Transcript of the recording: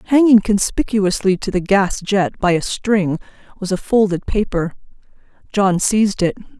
Hanging conspicuously to the gas jet by a string was a folded paper. John seized it,